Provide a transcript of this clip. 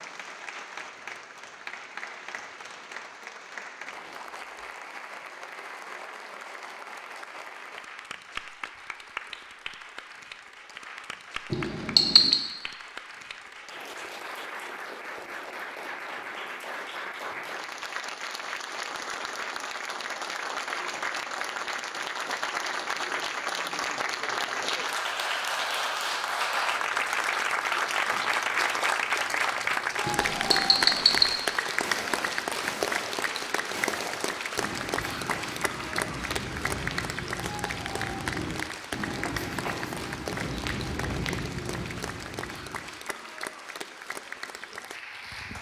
(no speech)